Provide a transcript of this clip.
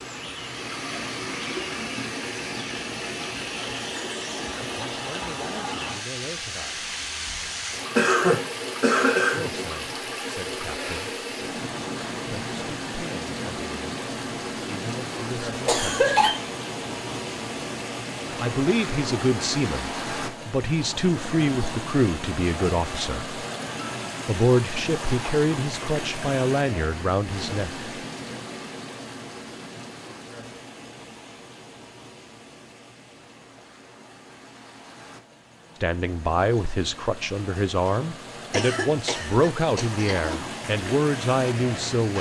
I believe he's a good seaman, but he's too free with the crew to be a good officer. Aboard ship, he carried his crutch by a lanyard round his neck. Standing by with his crutch under his arm, and at once broke out in the air, and words I knew so well.